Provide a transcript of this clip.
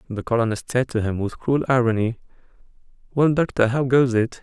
The colonist said to him with cruel irony, "Well, doctor, how goes it?